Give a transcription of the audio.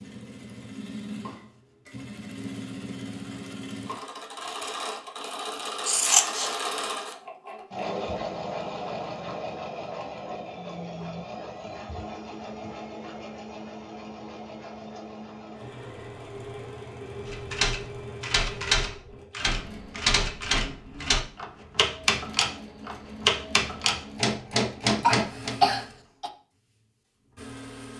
(no speech)